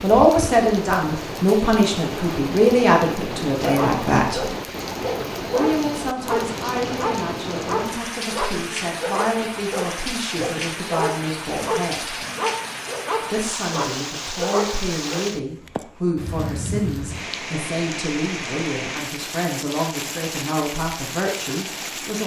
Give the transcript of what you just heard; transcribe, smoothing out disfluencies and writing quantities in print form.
When all was said and done, no punishment could be really adequate to a day like that. William would sometimes idly imagine that one touch of a key sent violently from a pea shooter into Gardener's bald head. This Sunday, the tall, pale lady, who, for her sins, essayed to lead William and his friends along the straight and narrow path of virtue, was